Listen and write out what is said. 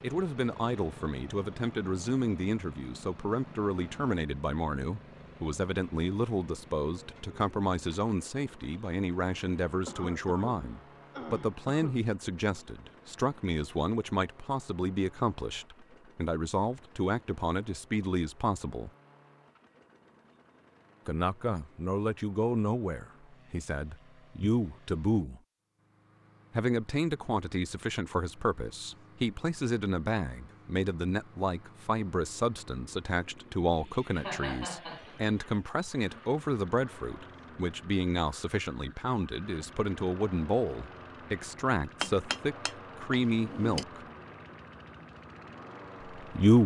It would have been idle for me to have attempted resuming the interview so peremptorily terminated by Marnu, who was evidently little disposed to compromise his own safety by any rash endeavors to ensure mine. But the plan he had suggested struck me as one which might possibly be accomplished, and I resolved to act upon it as speedily as possible. "Kanaka nor let you go nowhere," he said. "You, taboo." Having obtained a quantity sufficient for his purpose, he places it in a bag made of the net-like fibrous substance attached to all coconut trees, and compressing it over the breadfruit, which being now sufficiently pounded is put into a wooden bowl, extracts a thick, creamy milk. "You